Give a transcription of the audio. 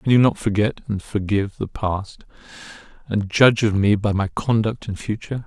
Do not forget and forgive the past, and judge of me by my conduct in future.